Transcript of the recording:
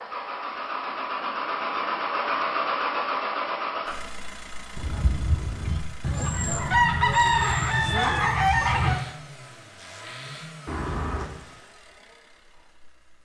(no speech)